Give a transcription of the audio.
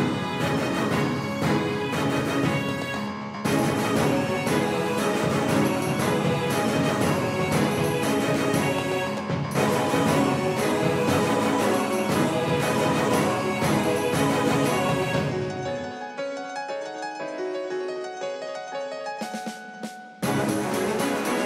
(no speech)